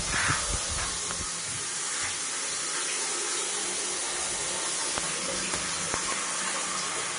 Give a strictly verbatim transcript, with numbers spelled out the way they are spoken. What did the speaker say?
(no speech)